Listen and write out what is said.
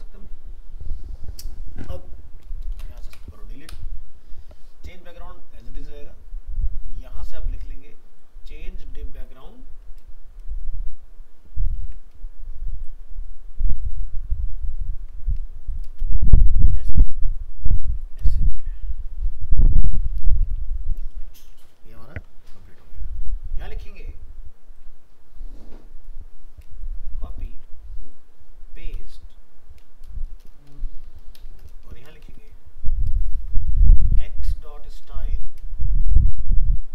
अब यहाँ से करो delete, change background as it is रहेगा। यहाँ से आप लिख लेंगे चेंज डिप बैकग्राउंड ऐसे ऐसे, ये हमारा कंप्लीट हो गया। यहाँ लिखेंगे कॉपी पेस्ट और यहाँ लिखेंगे x.style